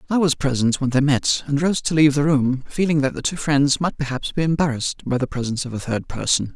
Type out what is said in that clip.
I was present when they met, and rose to leave the room, feeling that the two friends might perhaps be embarrassed by the presence of a third person.